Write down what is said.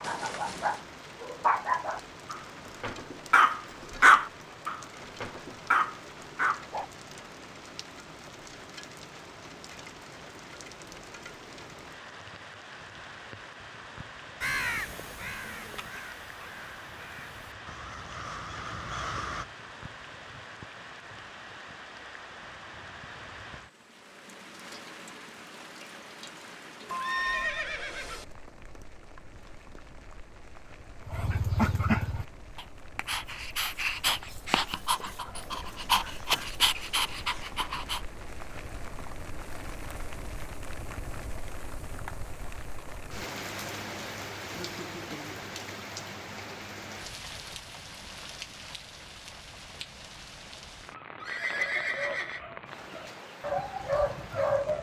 (no speech)